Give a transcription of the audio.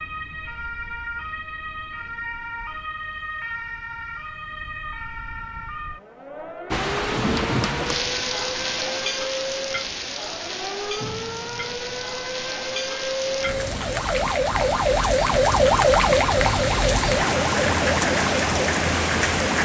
(no speech)